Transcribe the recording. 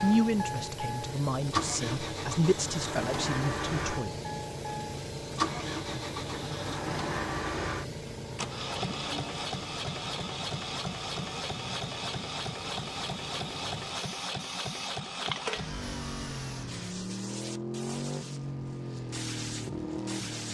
New interest came to the mind of Sin, as midst his fellows he lived and toiled.